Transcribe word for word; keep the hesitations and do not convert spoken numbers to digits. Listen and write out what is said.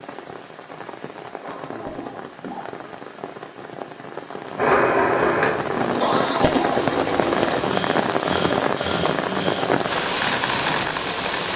(no speech)